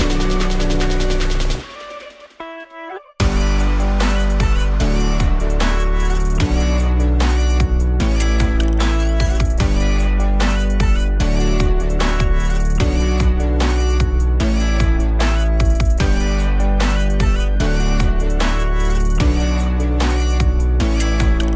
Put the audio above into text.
(no speech)